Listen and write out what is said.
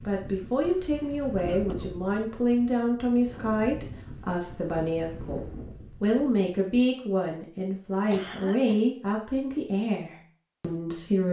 "But before you take me away would you mind pulling down Tommie's kite?" asked the bunny uncle. "We'll make a big one and fly it away up in the air," mourned Cinderella.